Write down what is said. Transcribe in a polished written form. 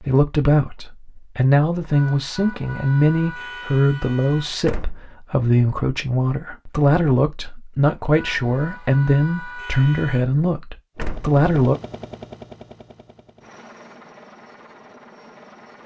They looked about, and now the thing was sinking, and Minnie heard the low sip of the encroaching water. The latter looked, not quite sure, and then turned her head and looked. The latter looked.